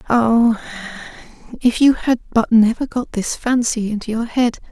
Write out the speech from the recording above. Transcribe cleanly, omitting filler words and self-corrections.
Oh, if you had but never got this fancy into your head,